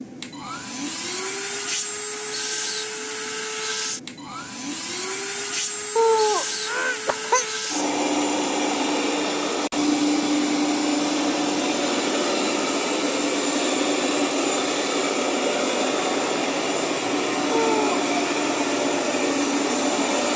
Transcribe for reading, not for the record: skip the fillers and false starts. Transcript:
(no speech)